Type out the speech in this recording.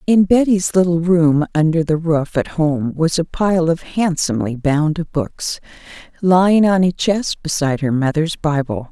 In Betty's little room under the roof at home was a pile of handsomely bound books, lying on a chest beside her mother's Bible.